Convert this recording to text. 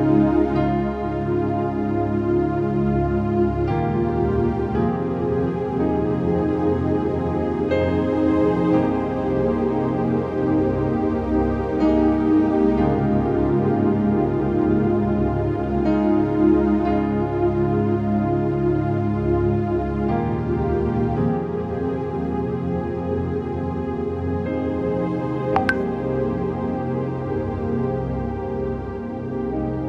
(no speech)